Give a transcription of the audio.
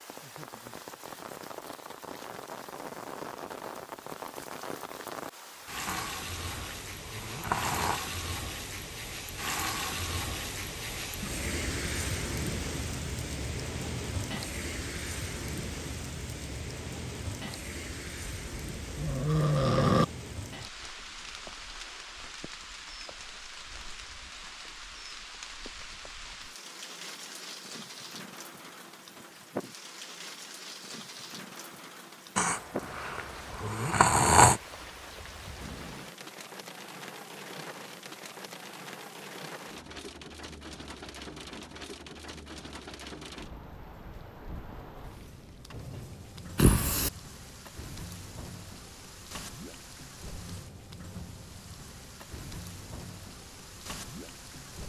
(no speech)